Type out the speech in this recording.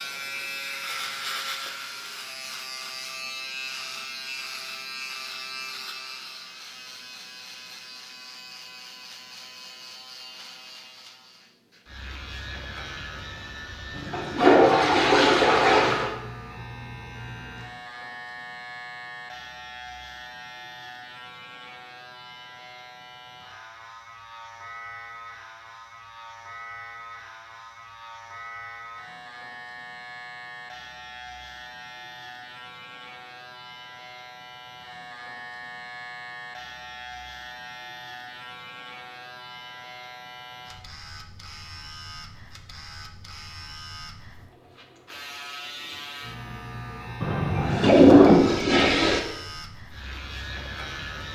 (no speech)